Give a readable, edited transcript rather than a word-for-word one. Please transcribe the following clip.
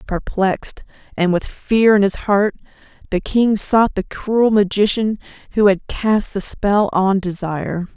Perplexed and with fear in his heart, the king sought the cruel magician who had cast the spell on Desire.